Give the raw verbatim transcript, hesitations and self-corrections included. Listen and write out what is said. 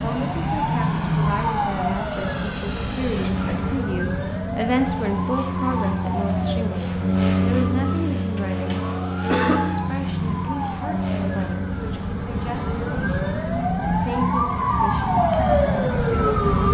Honestly, for campus provided by a master's teacher superior at C U, events were in full progress at North Shingle. There was nothing in the handwriting, save an expression in pink heart-type letter which could suggest to anyone the faintest suspicion.